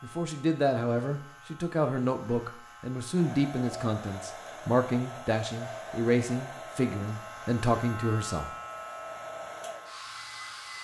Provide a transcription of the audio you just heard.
Before she did that, however, she took out her notebook and was soon deep in its contents, marking, dashing, erasing, figuring, and talking to herself.